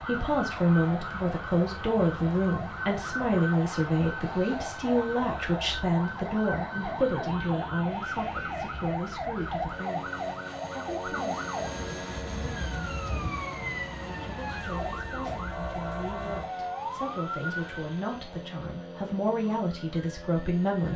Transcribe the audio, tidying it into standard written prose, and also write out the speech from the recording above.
He paused for a moment before the closed door of the room, and smilingly surveyed the great steel latch which spanned the door and fitted into an iron socket securely screwed to the frame. Every corner of the room was illuminated brilliantly, and each of its joints fastened into a new bolt. Several things which were not the charm have more reality to this groping memory